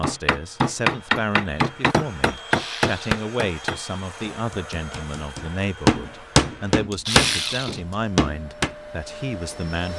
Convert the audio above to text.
Carstairs, the 7th Baronet, before me, chatting away to some of the other gentlemen of the neighbourhood, and there was no doubt in my mind that he was the man